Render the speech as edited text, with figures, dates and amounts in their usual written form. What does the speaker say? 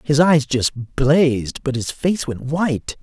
His eyes just blazed, but his face went white.